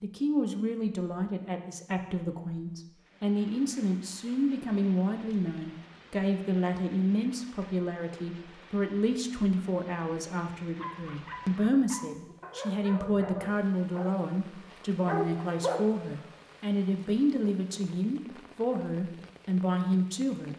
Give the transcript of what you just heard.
The king was really delighted at this act of the queen's, and the incident soon becoming widely known gave the latter immense popularity for at least 24 hours after it occurred. Boehmer said she had employed the Cardinal de Rohan to buy the necklace for her, and it had been delivered to him, for her, and by him to her.